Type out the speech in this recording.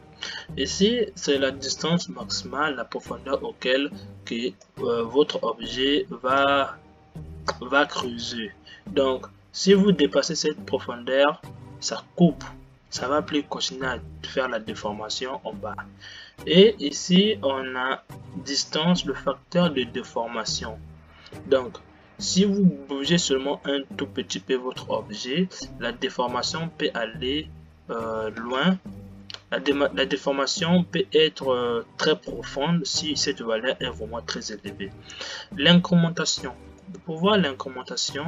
Ici, c'est la distance maximale, la profondeur auquel votre objet va creuser. Donc, si vous dépassez cette profondeur, ça coupe. Ça va plus continuer à faire la déformation en bas. Et ici, on a distance, le facteur de déformation. Donc, si vous bougez seulement un tout petit peu votre objet, la déformation peut aller loin. La déformation peut être très profonde si cette valeur est vraiment très élevée. L'incrémentation. Pour voir l'incrémentation,